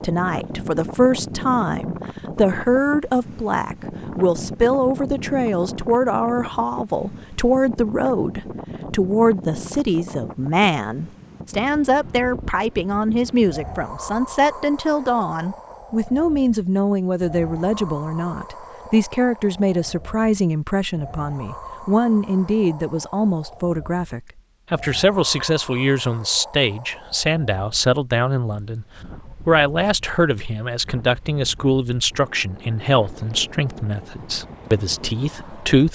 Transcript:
Tonight, for the first time, the herd of black will spill over the trails toward our hovel, toward the road, toward the cities of man. Stands up there piping on his music from sunset until dawn." With no means of knowing whether they were legible or not, these characters made a surprising impression upon me, one, indeed, that was almost photographic. After several successful years on the stage, Sandow settled down in London, where I last heard of him as conducting a school of instruction in health and strength methods. With his teeth, tooth,